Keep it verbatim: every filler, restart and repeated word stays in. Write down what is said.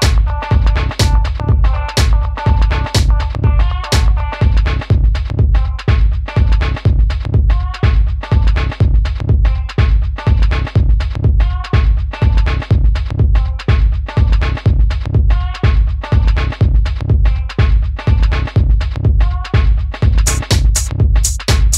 (no speech)